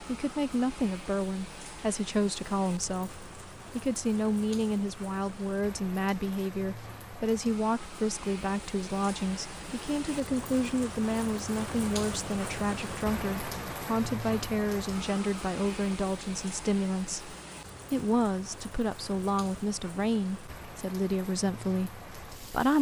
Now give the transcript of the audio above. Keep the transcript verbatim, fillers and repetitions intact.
He could make nothing of Berwin, as he chose to call himself. He could see no meaning in his wild words and mad behavior, but as he walked briskly back to his lodgings, he came to the conclusion that the man was nothing worse than a tragic drunkard, haunted by terrors engendered by overindulgence in stimulants. "It was, to put up so long with Mister Vrain," said Lydia resentfully. "But I'm